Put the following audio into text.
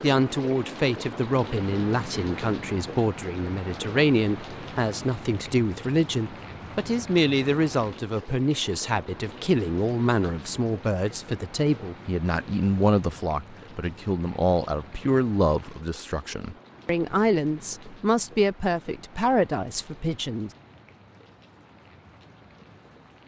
The untoward fate of the robin in Latin countries bordering the Mediterranean has nothing to do with religion, but is merely the result of a pernicious habit of killing all manner of small birds for the table. He had not eaten one of the flock, but had killed them all out of pure love of destruction. Islands must be a perfect paradise for pigeons.